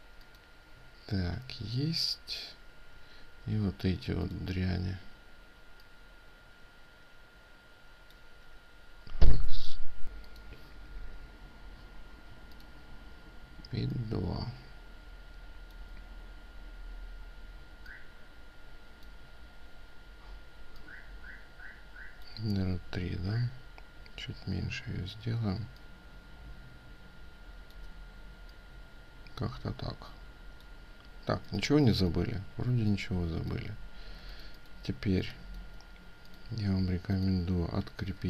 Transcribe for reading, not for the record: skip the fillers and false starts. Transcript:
Так, есть. И вот эти вот дряни. И 2. Наверное, 3, да? Чуть меньше ее сделаем. Как-то так. Так, ничего не забыли? Вроде ничего забыли. Теперь я вам рекомендую открепить